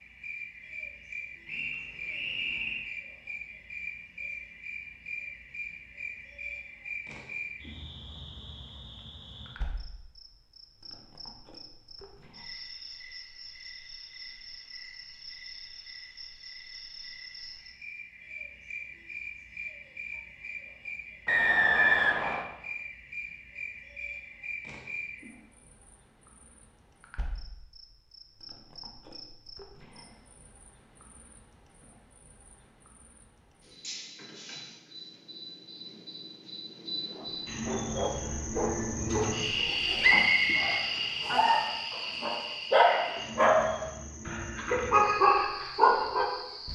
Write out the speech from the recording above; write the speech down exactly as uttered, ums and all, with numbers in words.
(no speech)